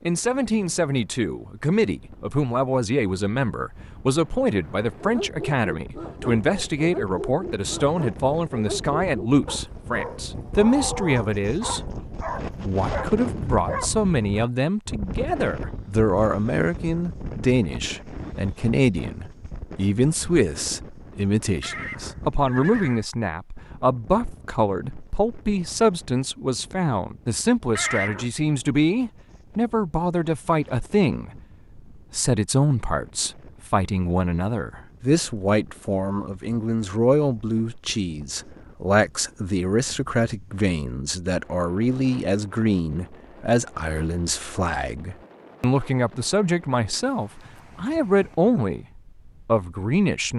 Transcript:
In 1772, a committee, of whom Lavoisier was a member, was appointed by the French Academy to investigate a report that a stone had fallen from the sky at Luce, France. The mystery of it is, what could have brought so many of them together? There are American, Danish, and Canadian, even Swiss, imitations. Upon removing the snap, a buff-colored, pulpy substance was found. The simplest strategy seems to be, never bother to fight a thing. Set its own parts, fighting one another. This white form of England's royal blue cheese lacks the aristocratic veins that are really as green as Ireland's flag. Looking up the subject myself, I have read only of greenish